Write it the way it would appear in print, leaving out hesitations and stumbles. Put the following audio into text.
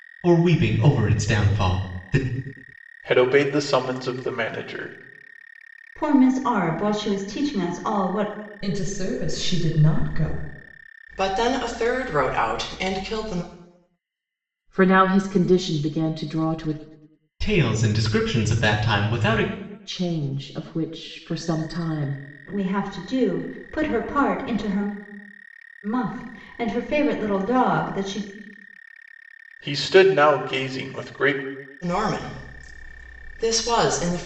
or weeping over its downfall, had obeyed the summons of the manager. Poor Miss Arb, while she was teaching us all what into service, she did not go. But then a third rode out and killed them. For now his condition began to draw to it. Tales and descriptions of that time without a change, of which, for some time, we have to do, put her part into her muff, and her favorite little dog that she... He stood now gazing with great... Norman. This was in the